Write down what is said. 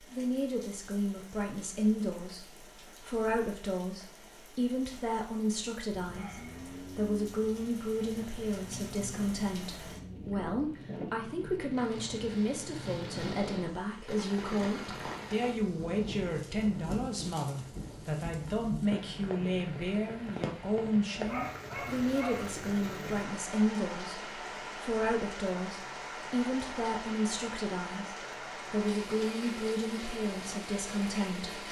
They needed this gleam of brightness indoors, for out of doors, even to their uninstructed eyes, there was a gloomy, brooding appearance of discontent. Well, I think we could manage to give Mr. Fulton a dinner back, as you call it. Dare you wager $10, Mother, that I don't make you lay bare your own share? We needed this gleam of brightness indoors, for out of doors, even to their uninstructed eyes, there was a gloomy, brooding appearance of discontent.